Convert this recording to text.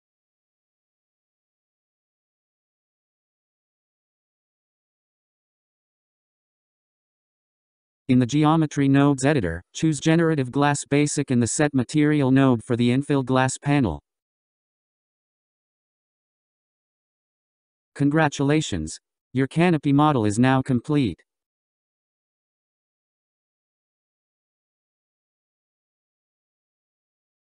In the Geometry Nodes editor, choose Generative Glass Basic and the Set Material node for the Infill Glass panel. Congratulations! Your canopy model is now complete.